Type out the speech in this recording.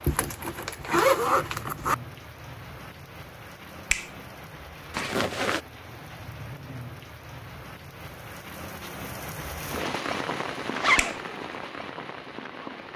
(no speech)